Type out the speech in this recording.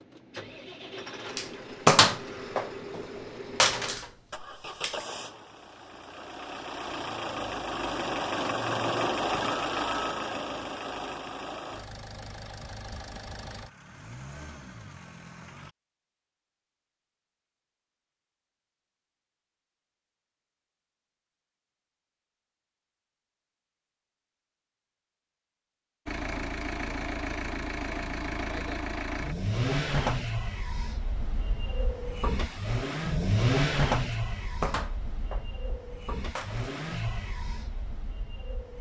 (no speech)